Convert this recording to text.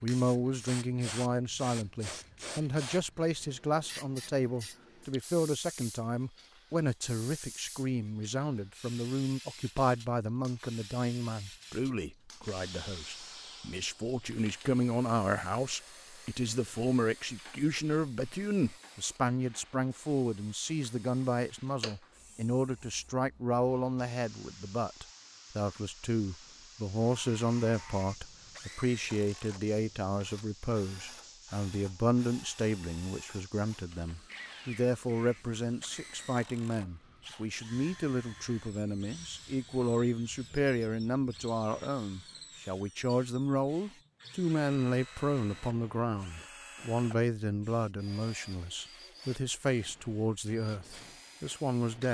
Remo was drinking his wine silently, and had just placed his glass on the table to be filled a second time, when a terrific scream resounded from the room occupied by the monk and the dying man. "Truly," cried the host, "misfortune is coming on our house. It is the former executioner of Bethune." The Spaniard sprang forward and seized the gun by its muzzle, in order to strike Raoul on the head with the butt. Doubtless, too, the horses on their part appreciated the 8 hours of repose, and the abundant stabling which was granted them. We therefore represent 6 fighting men. If we should meet a little troop of enemies, equal or even superior in number to our own, shall we charge them, Raoul? 2 men lay prone upon the ground, one bathed in blood and motionless, with his face towards the earth. This one was dead.